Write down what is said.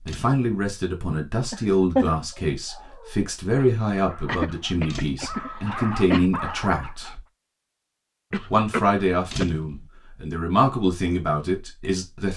It finally rested upon a dusty old glass case, fixed very high up above the chimney piece and containing a tract. One Friday afternoon, and the remarkable thing about it is that